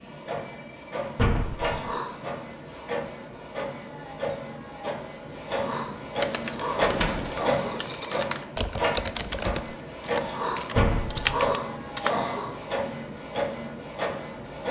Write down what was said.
(no speech)